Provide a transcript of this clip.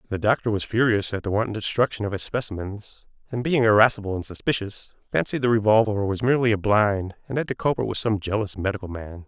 The doctor was furious at the wanton destruction of his specimens, and being irascible and suspicious, fancied the revolver was merely a blind and that the culprit was some jealous medical man.